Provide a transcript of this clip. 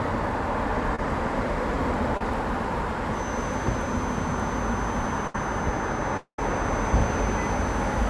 (no speech)